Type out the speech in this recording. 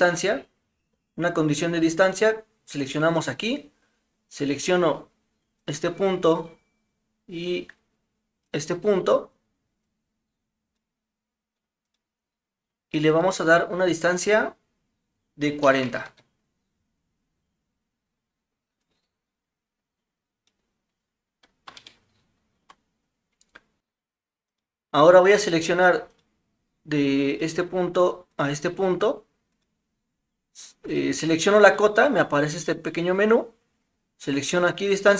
distancia, una condición de distancia, seleccionamos aquí, selecciono este punto y este punto y le vamos a dar una distancia de 40. Ahora voy a seleccionar de este punto a este punto, selecciono la cota, me aparece este pequeño menú, selecciono aquí distancia.